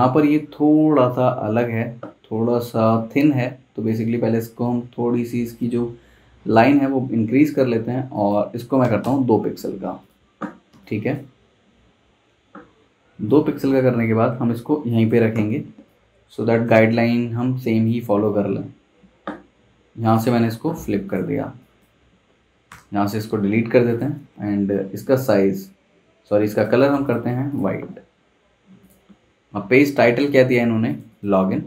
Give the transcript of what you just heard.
यहाँ पर ये थोड़ा सा अलग है, थोड़ा सा थिन है, तो बेसिकली पहले इसको हम थोड़ी सी इसकी जो लाइन है वो इंक्रीज़ कर लेते हैं और इसको मैं करता हूँ 2 पिक्सल का। ठीक है, 2 पिक्सल का करने के बाद हम इसको यहीं पे रखेंगे सो दैट गाइडलाइन हम सेम ही फॉलो कर लें। यहाँ से मैंने इसको फ्लिप कर दिया, यहाँ से इसको डिलीट कर देते हैं एंड इसका साइज़ इसका कलर हम करते हैं वाइट। अब पेज टाइटल क्या दिया इन्होंने, लॉगिन।